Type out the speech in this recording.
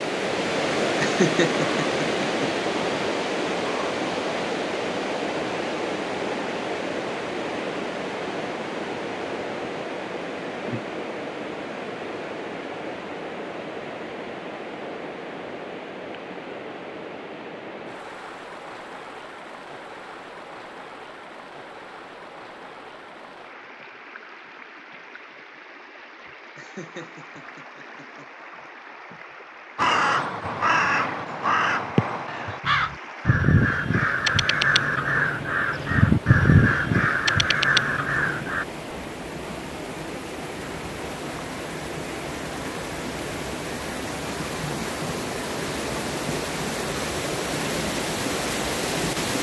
(no speech)